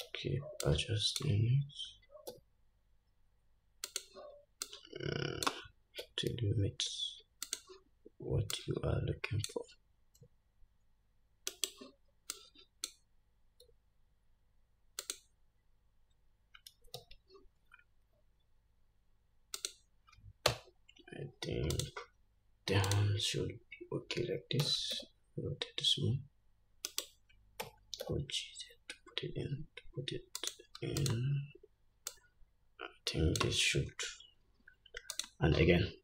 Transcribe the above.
Keep adjusting to limit what you are looking for. I think down should be okay like this. Rotate it small. Put it in. I think this should. And again,